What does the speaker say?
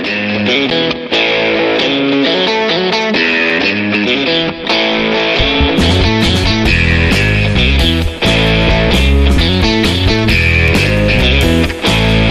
(no speech)